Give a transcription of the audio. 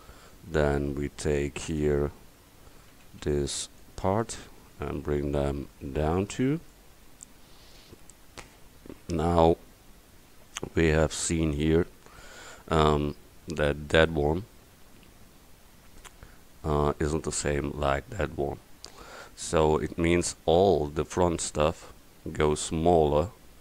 Then we take here this part and bring them down to. Now we have seen here that one isn't the same like that one. So it means all the front stuff goes smaller